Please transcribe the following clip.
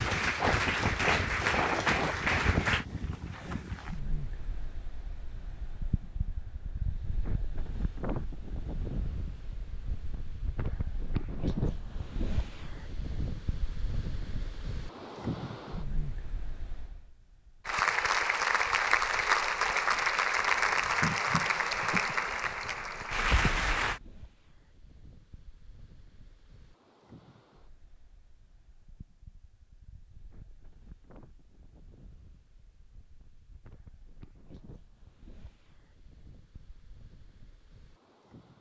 (no speech)